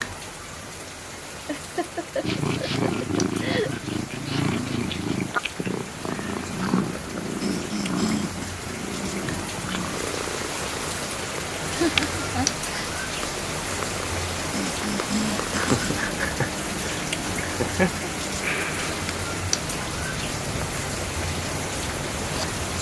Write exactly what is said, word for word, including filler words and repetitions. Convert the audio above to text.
(no speech)